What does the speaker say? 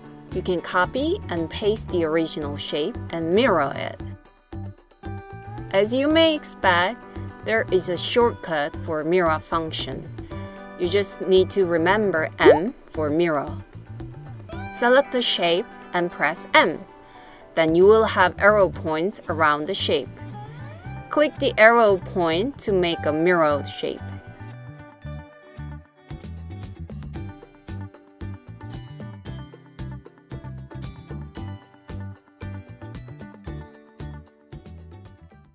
You can copy and paste the original shape and mirror it. As you may expect, there is a shortcut for mirror function. You just need to remember M for mirror. Select the shape and press M. Then you will have arrow points around the shape. Click the arrow point to make a mirrored shape.